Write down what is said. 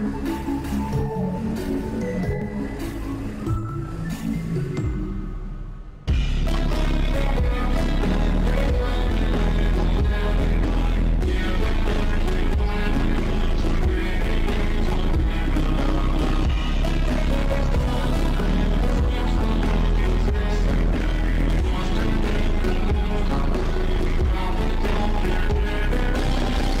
(no speech)